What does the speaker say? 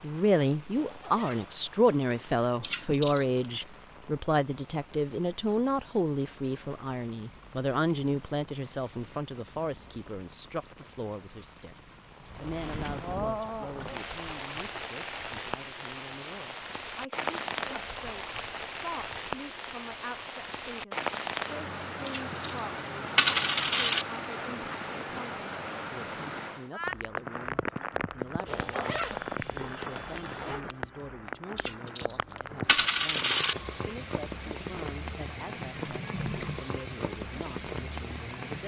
"Really, you are an extraordinary fellow, for your age," replied the detective in a tone not wholly free from irony. Mother Anjanou planted herself in front of the forest keeper and struck the floor with her stick. The man allowed the blood to flow into a clean and loose stick and tried to hang on the wall. I scooped up those sparks loose from my outstretched fingers. Great clean sparks. Clean up the yellow room in the laboratory, and when Stangerson and his daughter returned from their walk at half-past 1, Smith guessed to affirm that at that time the murderer was not in the chamber near the